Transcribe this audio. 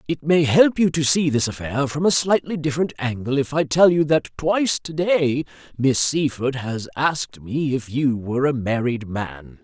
It may help you to see this affair from a slightly different angle if I tell you that twice today Miss Seaford has asked me if you were a married man.